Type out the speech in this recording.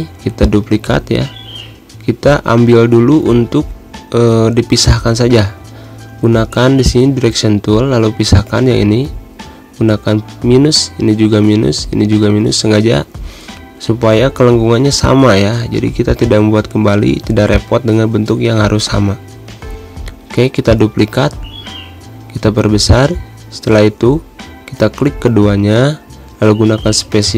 kita duplikat ya, kita ambil dulu untuk dipisahkan saja. Gunakan di sini direction tool, lalu pisahkan yang ini, gunakan minus, ini juga minus, ini juga minus, sengaja supaya kelengkungannya sama ya. Jadi kita tidak membuat kembali, tidak repot dengan bentuk yang harus sama. Oke, kita duplikat, kita perbesar. Setelah itu kita klik keduanya, lalu gunakan spesial